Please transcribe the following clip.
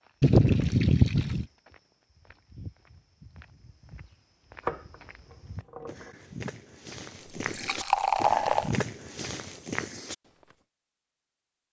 (no speech)